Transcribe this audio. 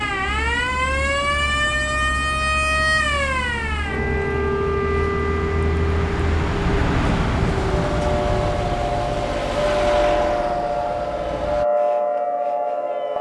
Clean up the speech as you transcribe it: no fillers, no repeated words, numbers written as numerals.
(no speech)